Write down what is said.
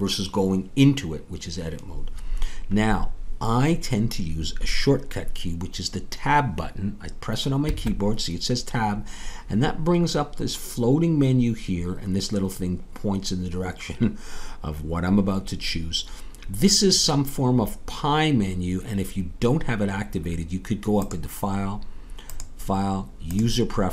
versus going into it, which is edit mode. Now, I tend to use a shortcut key, which is the tab button. I press it on my keyboard, see it says tab, and that brings up this floating menu here, and this little thing points in the direction of what I'm about to choose. This is some form of pie menu, and if you don't have it activated, you could go up into File, User Preferences,